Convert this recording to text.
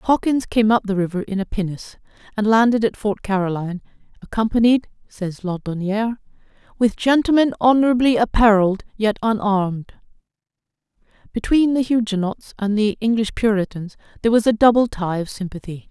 Hawkins came up the river in a pinnace and landed at Fort Caroline, accompanied, says Laudonnière, with gentlemen honourably apparelled yet unarmed. Between the Huguenots and the English Puritans there was a double tie of sympathy.